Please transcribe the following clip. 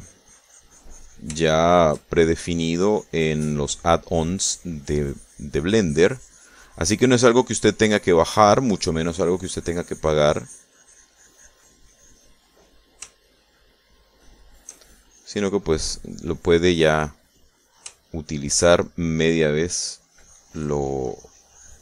ya predefinido en los add-ons de Blender. Así que no es algo que usted tenga que bajar, mucho menos algo que usted tenga que pagar, sino que pues lo puede ya utilizar media vez lo